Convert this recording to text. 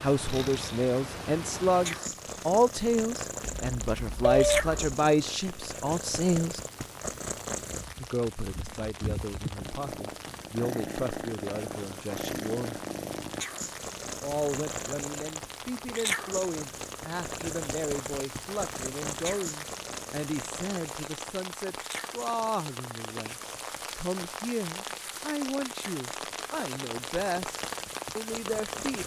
householder snails and slugs, all tails, and butterflies flutter by ships, all sails. The girl put it beside the other in her pocket, the only trustworthy article of dress she wore. All went running and creeping and flowing after the merry boy fluttering and going. And he said to the sunset far in the west, "Come here, I want you, I know best." Only their feet